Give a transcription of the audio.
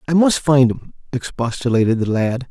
"I must find him," expostulated the lad.